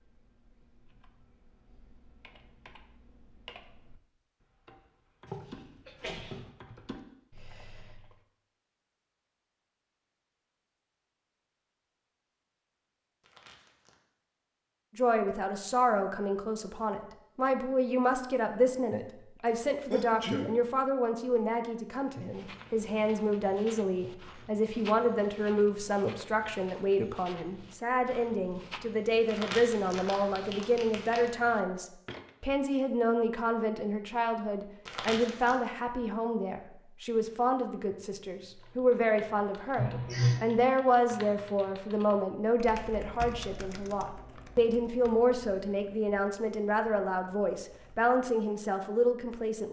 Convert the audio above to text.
Joy without a sorrow coming close upon it. My boy, you must get up this minute. I've sent for the doctor, and your father wants you and Maggie to come to him. His hands moved uneasily, as if he wanted them to remove some obstruction that weighed upon him. Sad ending to the day that had risen on them all like a beginning of better times. Pansy had known the convent in her childhood, and had found a happy home there. She was fond of the good sisters, who were very fond of her, and there was, therefore, for the moment, no definite hardship in her lot. It made him feel more so to make the announcement in rather a loud voice, balancing himself a little complacently